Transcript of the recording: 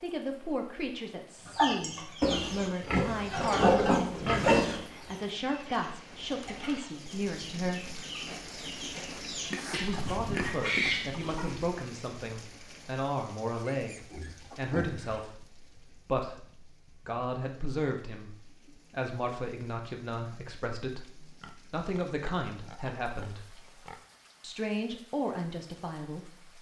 Think of the poor creatures at sea, murmured kind-hearted Mrs. Bennet, as a sharp gust shook the casement nearest to her. It was thought at first that he must have broken something, an arm or a leg, and hurt himself, but God had preserved him, as Marfa Ignatyevna expressed it. Nothing of the kind had happened. Strange or unjustifiable,